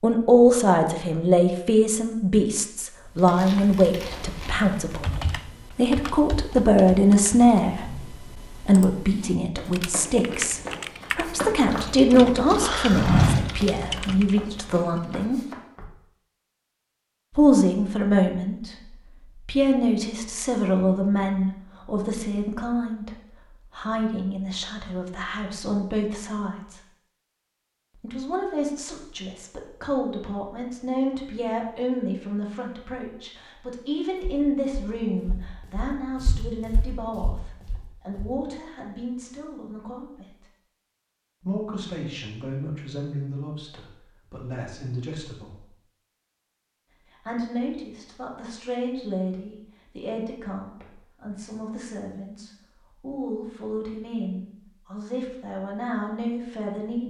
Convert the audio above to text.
On all sides of him lay fearsome beasts, lying in wait to pounce upon him. They had caught the bird in a snare, and were beating it with sticks. "Perhaps the cat did not ask for me," said Pierre when he reached the landing. Pausing for a moment, Pierre noticed several of the men of the same kind, hiding in the shadow of the house on both sides. It was one of those sumptuous but cold apartments known to Pierre only from the front approach, but even in this room there now stood an empty bath, and water had been spilled on the carpet. More crustacean, very much resembling the lobster, but less indigestible. And noticed that the strange lady, the aide-de-camp, and some of the servants all followed him in, as if there were now no further need